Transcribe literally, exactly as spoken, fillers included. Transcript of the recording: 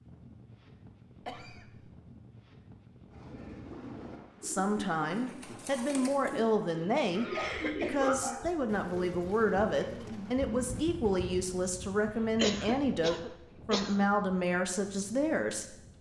Sometime had been more ill than they, because they would not believe a word of it, and it was equally useless to recommend an antidote from mal de mer such as theirs.